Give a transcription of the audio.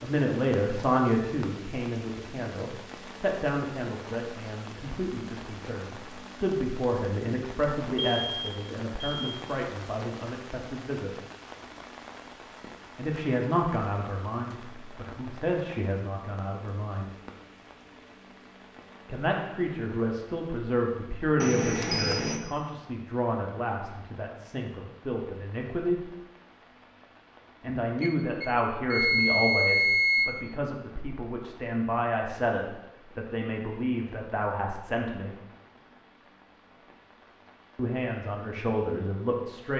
A minute later, Sonia, too, came in with a candle, set down the candlestick, and, completely disconcerted, stood before him, inexpressibly agitated and apparently frightened by his unexpected visit. And if she has not gone out of her mind, but who says she has not gone out of her mind? Can that creature who has still preserved the purity of her spirit be consciously drawn at last into that sink of filth and iniquity? And I knew that thou hearest me always, but because of the people which stand by I said it, that they may believe that thou hast sent me. Hands on her shoulders and looked straight